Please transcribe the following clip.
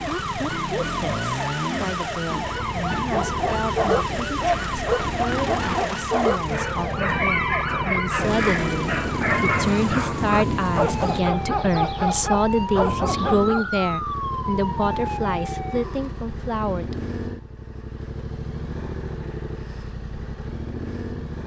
What is this?" cried the girl, and Nana spread her pretty chest, pulled out a sundress of her hair. Then suddenly he turned his tired eyes again to earth and saw the daisies growing there and the butterflies flitting from flower to